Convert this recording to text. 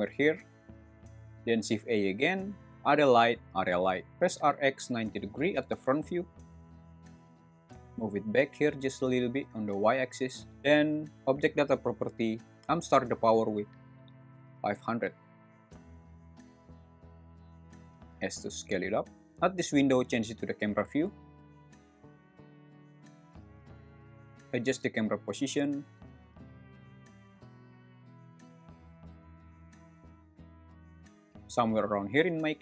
here, then Shift A again, area light, press RX 90 degree at the front view, move it back here just a little bit on the Y-axis, then object data property, start the power with 500. As to scale it up, at this window change it to the camera view, adjust the camera position, somewhere around here in my